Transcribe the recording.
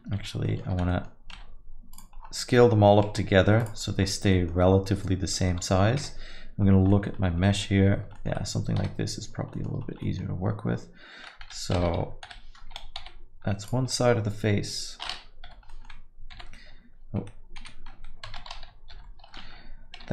Actually, I want to scale them all up together so they stay relatively the same size. I'm going to look at my mesh here. Yeah, something like this is probably a little bit easier to work with. So that's one side of the face. Oh.